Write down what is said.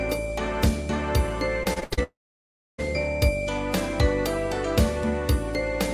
(no speech)